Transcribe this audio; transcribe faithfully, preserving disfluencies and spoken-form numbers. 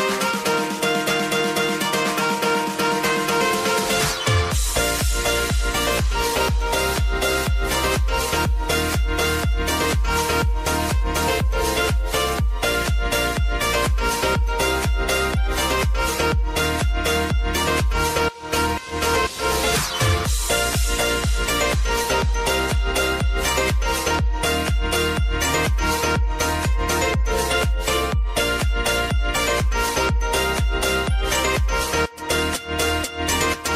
(no speech)